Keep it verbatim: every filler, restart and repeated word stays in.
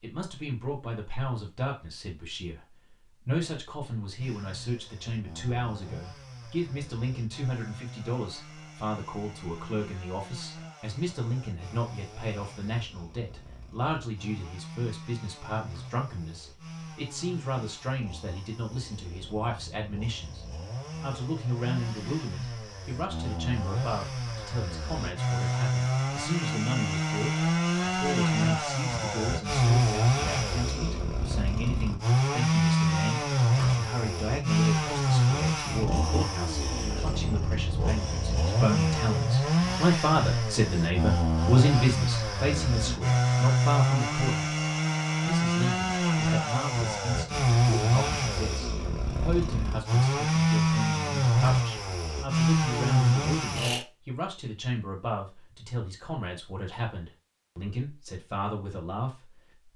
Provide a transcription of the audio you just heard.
"It must have been brought by the powers of darkness," said Bashir. "No such coffin was here when I searched the chamber two hours ago. Give Mister Lincoln two hundred fifty dollars, Father called to a clerk in the office. As Mister Lincoln had not yet paid off the national debt, largely due to his first business partner's drunkenness, it seems rather strange that he did not listen to his wife's admonitions. After looking around in bewilderment, he rushed to the chamber above to tell his comrades what had happened. As soon as the money was brought, the tallest man seized the doors and stormed out without counting, saying anything but "Thank you, Mister Man," and hurried diagonally across the square toward the courthouse, clutching the precious banknotes in his bony talons. "My father," said the neighbor, "was in business, facing the square, not far from the courthouse. Missus Lincoln, with that marvelous instinct all often possess, opposed her husband's taking their things in his pouch. After looking around in the wilderness, he rushed to the chamber above to tell his comrades what had happened. "Lincoln," said Father with a laugh,